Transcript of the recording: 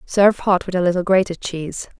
Serve hot with a little grated cheese.